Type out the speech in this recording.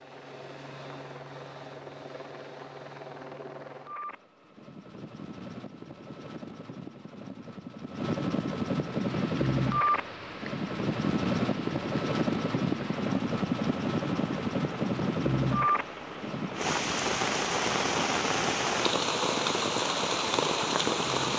(no speech)